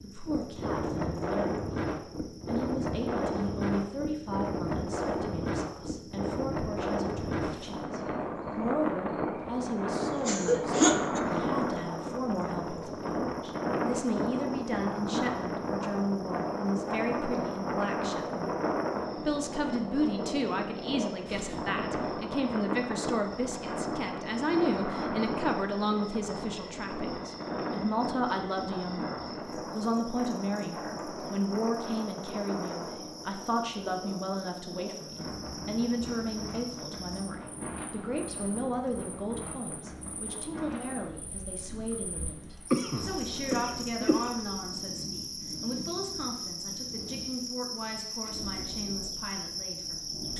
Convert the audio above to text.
Poor cat fell very and he was able to eat only 35 muffins with tomato sauce and 4 portions of Turkish cheese. Moreover, as he was so nervous, he had to have 4 more helpings of porridge. This may either be done in Shetland or German wool, and is very pretty in black Shetland. Bill's coveted booty, too, I could easily guess at that. It came from the vicar's store of biscuits, kept, as I knew, in a cupboard along with his official trappings. In Malta, I loved a young girl. I was on the point of marrying her, when war came and carried me away. I thought she loved me well enough to wait for me, and even to remain faithful to my memory. The grapes were no other than gold coins, which tinkled merrily as they swayed in the wind. So we sheered off together arm in arm, so to speak, and with fullest confidence I took the jigging thwartwise course my chainless pilot laid for me.